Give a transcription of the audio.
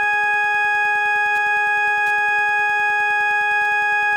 (no speech)